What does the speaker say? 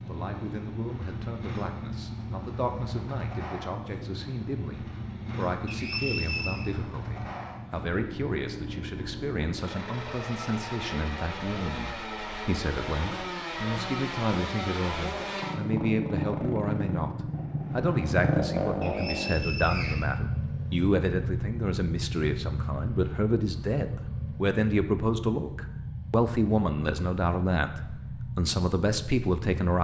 The light within the room had turned to blackness, not the darkness of night in which objects are seen dimly, for I could see clearly and without difficulty. "How very curious that you should experience such an unpleasant sensation in that room," he said at length. "You must give me time to think it over. I may be able to help you, or I may not. I don't exactly see what more can be said or done in the matter. You evidently think there is a mystery of some kind, but Herbert is dead. Where then do you propose to look? Wealthy woman, there's no doubt of that. And some of the best people have taken her